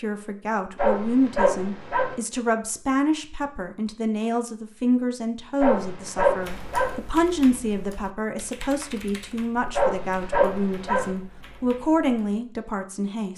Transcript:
cure for gout or rheumatism is to rub Spanish pepper into the nails of the fingers and toes of the sufferer. The pungency of the pepper is supposed to be too much for the gout or rheumatism, who accordingly departs in haste.